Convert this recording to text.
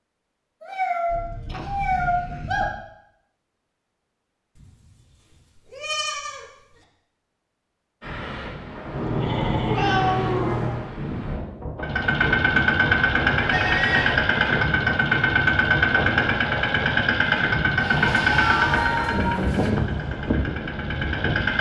(no speech)